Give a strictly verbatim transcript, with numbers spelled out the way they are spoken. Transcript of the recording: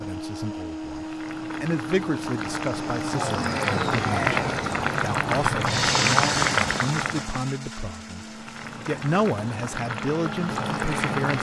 evidence is an old one, and is vigorously discussed by Cicero in Divination. Thou also hast continuously pondered the problem, yet no one has had diligence and perseverance